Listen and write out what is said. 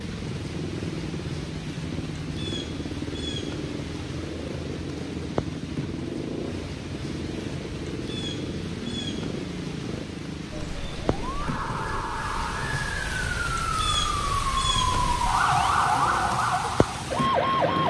(no speech)